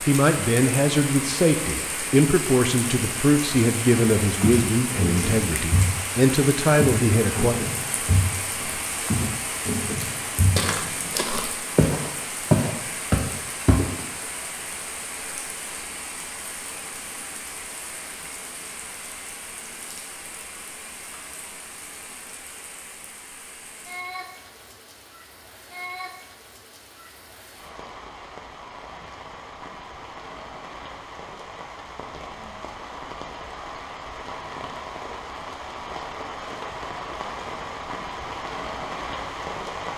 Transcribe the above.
He might then hazard with safety, in proportion to the proofs he had given of his wisdom and integrity, and to the title he had acquired.